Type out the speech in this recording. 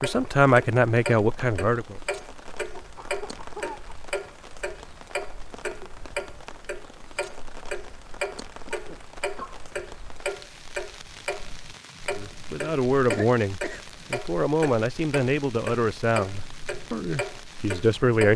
For some time I could not make out what kind of article. Without a word of warning, and for a moment I seemed unable to utter a sound. He is desperately